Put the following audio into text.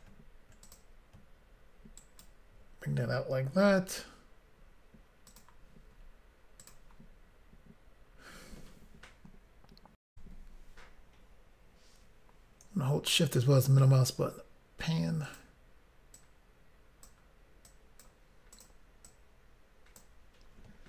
Bring that out like that. I'm gonna hold shift as well as the middle mouse button. Pan.